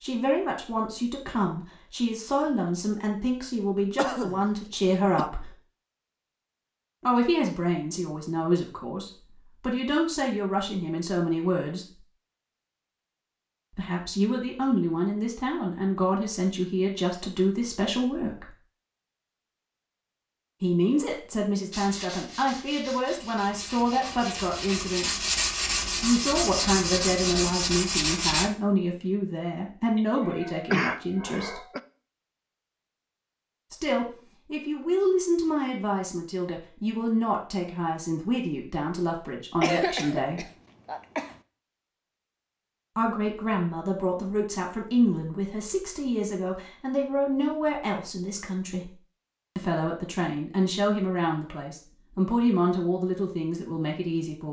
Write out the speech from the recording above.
She very much wants you to come. She is so lonesome and thinks you will be just the one to cheer her up. Oh, if he has brains, he always knows, of course. But you don't say you're rushing him in so many words. Perhaps you are the only one in this town, and God has sent you here just to do this special work. He means it, said Mrs. Panstreppon. I feared the worst when I saw that butterscotch incident. You saw what kind of a dead and alive meeting you had, only a few there, and nobody taking much interest. Still, if you will listen to my advice, Matilda, you will not take Hyacinth with you down to Luffbridge on election day. Our great-grandmother brought the roots out from England with her 60 years ago, and they grow nowhere else in this country. The fellow at the train, and show him around the place, and put him on to all the little things that will make it easy for